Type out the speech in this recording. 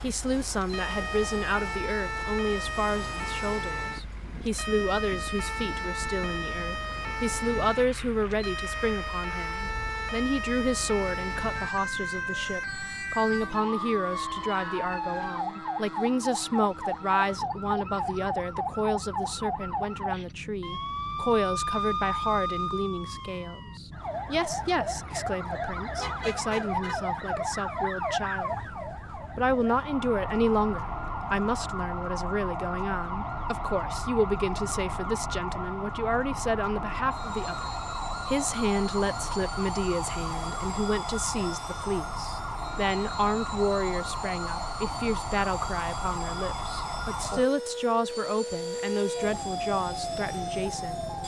He slew some that had risen out of the earth only as far as the shoulders. He slew others whose feet were still in the earth. He slew others who were ready to spring upon him. Then he drew his sword and cut the hawsers of the ship, calling upon the heroes to drive the Argo on. Like rings of smoke that rise one above the other, the coils of the serpent went around the tree, coils covered by hard and gleaming scales. "Yes, yes," exclaimed the prince, exciting himself like a self-willed child. "But I will not endure it any longer. I must learn what is really going on. Of course, you will begin to say for this gentleman what you already said on the behalf of the other." His hand let slip Medea's hand, and he went to seize the fleece. Then armed warriors sprang up, a fierce battle cry upon their lips. But still its jaws were open, and those dreadful jaws threatened Jason.